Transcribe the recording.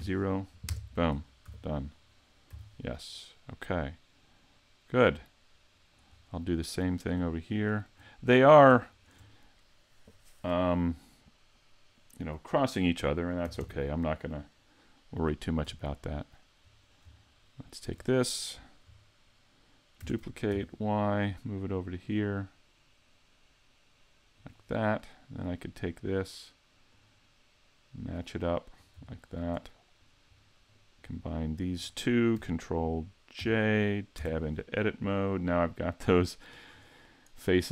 0. Boom. Done. Yes. Okay. Good. I'll do the same thing over here. They are, you know, crossing each other, and that's okay. I'm not going to worry too much about that. Let's take this, duplicate Y, move it over to here, like that. Then I could take this, match it up like that. Combine these two, Control J, tab into edit mode. Now I've got those faces